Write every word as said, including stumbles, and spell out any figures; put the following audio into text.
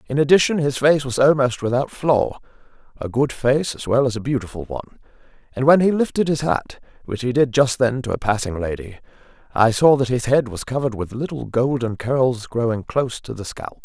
In addition, his face was almost without flaw, a good face as well as a beautiful one, and when he lifted his hat, which he did just then to a passing lady, I saw that his head was covered with little golden curls growing close to the scalp.